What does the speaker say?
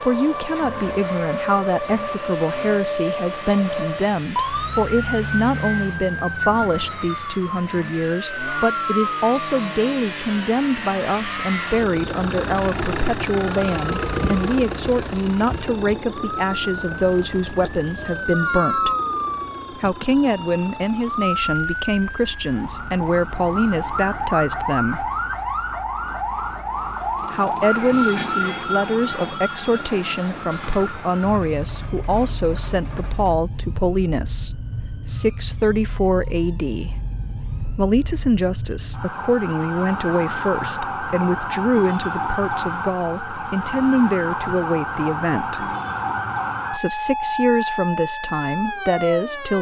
For you cannot be ignorant how that execrable heresy has been condemned, for it has not only been abolished these 200 years, but it is also daily condemned by us and buried under our perpetual ban, and we exhort you not to rake up the ashes of those whose weapons have been burnt. How King Edwin and his nation became Christians, and where Paulinus baptized them. How Edwin received letters of exhortation from Pope Honorius, who also sent the pall to Paulinus. 634 AD. Mellitus and Justus accordingly went away first, and withdrew into the parts of Gaul, intending there to await the event. Of 6 years from this time, that is, till